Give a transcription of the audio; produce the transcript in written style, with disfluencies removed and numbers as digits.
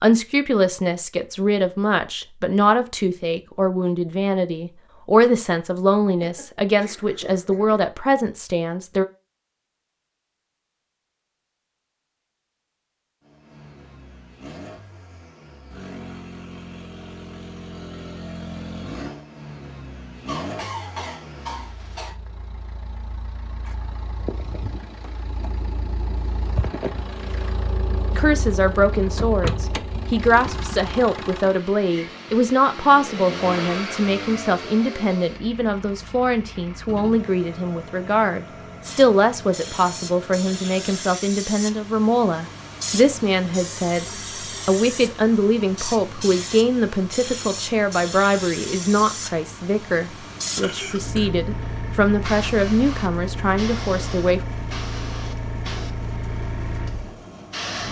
Unscrupulousness gets rid of much, but not of toothache or wounded vanity, or the sense of loneliness, against which, as the world at present stands, there curses are broken swords. He grasps a hilt without a blade. It was not possible for him to make himself independent even of those Florentines who only greeted him with regard. Still less was it possible for him to make himself independent of Romola. This man had said, "A wicked, unbelieving pope who has gained the pontifical chair by bribery is not Christ's vicar," which proceeded from the pressure of newcomers trying to force their way